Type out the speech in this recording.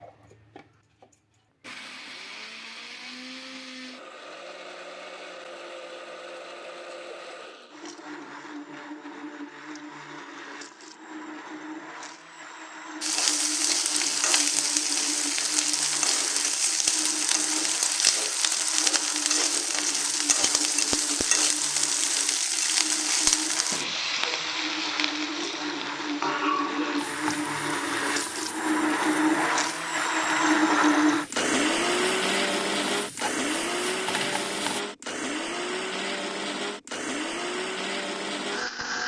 (no speech)